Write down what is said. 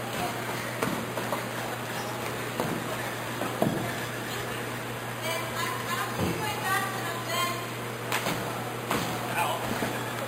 (no speech)